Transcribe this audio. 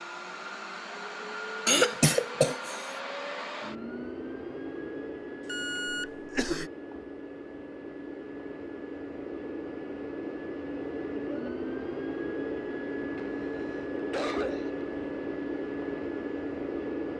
(no speech)